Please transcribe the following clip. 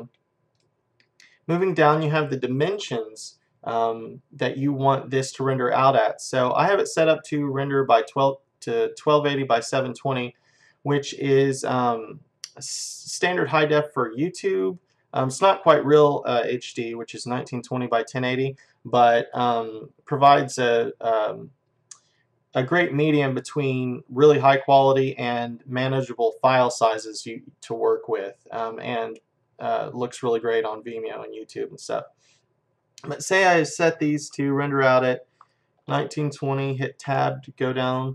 Moving down, you have the dimensions that you want this to render out at. So I have it set up to render by 1280 by 720, which is standard high def for YouTube. It's not quite real HD, which is 1920 by 1080, but provides a great medium between really high quality and manageable file sizes to work with, and looks really great on Vimeo and YouTube and stuff. But say I set these to render out at 1920, hit tab to go down